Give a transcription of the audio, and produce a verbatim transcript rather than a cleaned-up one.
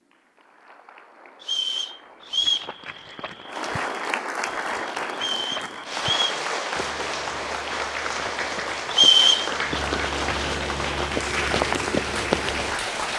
(no speech)